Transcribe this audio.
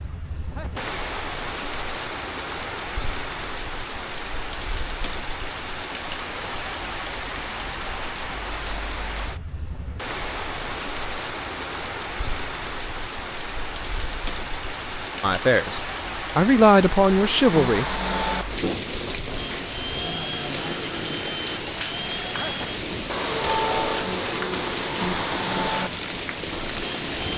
My affairs. I relied upon your chivalry.